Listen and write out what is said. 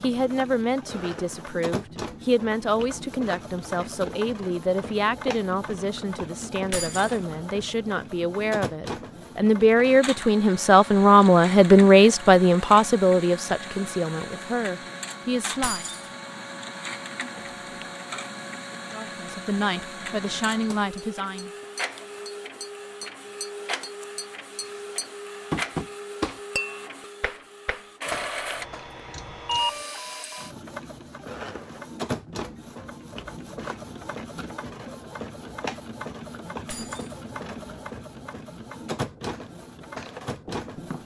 He had never meant to be disapproved. He had meant always to conduct himself so ably that if he acted in opposition to the standard of other men, they should not be aware of it. And the barrier between himself and Romola had been raised by the impossibility of such concealment with her. He is sly. Darkness of the night, by the shining light of his eyes.